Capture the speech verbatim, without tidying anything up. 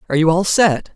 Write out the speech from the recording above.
Are you all set?